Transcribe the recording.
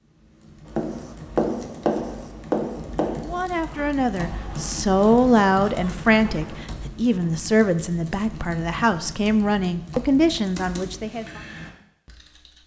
one after another, so loud and frantic that even the servants in the back part of the house came running. The conditions on which they had